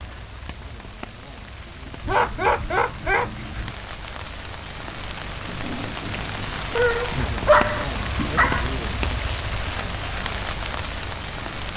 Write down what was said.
That's weird.